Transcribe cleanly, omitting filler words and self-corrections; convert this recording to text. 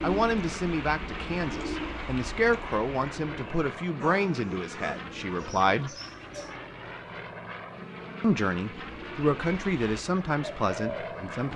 I want him to send me back to Kansas, and the Scarecrow wants him to put a few brains into his head, she replied. Journey through a country that is sometimes pleasant and sometimes